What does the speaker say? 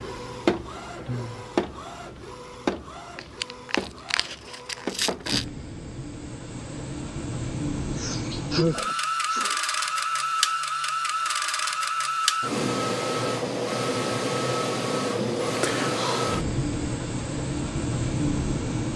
(no speech)